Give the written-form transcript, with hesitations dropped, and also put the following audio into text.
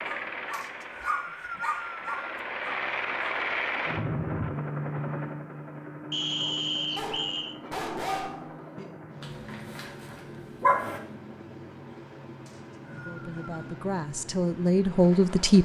About the grass till it laid hold of the teapot.